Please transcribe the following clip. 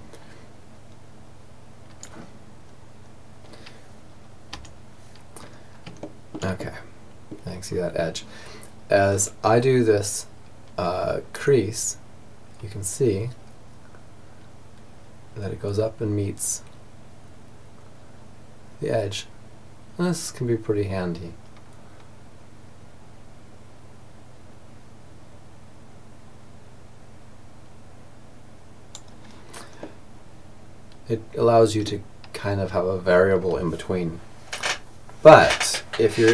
Okay, I can see that edge. As I do this crease, you can see that it goes up and meets the edge. And this can be pretty handy. It allows you to kind of have a variable in between. But if you're